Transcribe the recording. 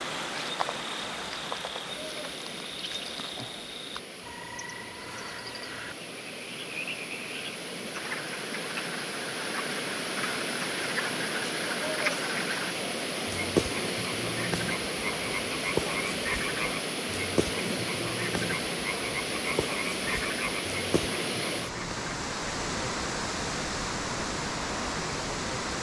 (no speech)